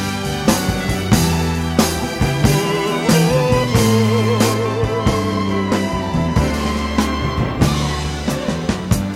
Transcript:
(no speech)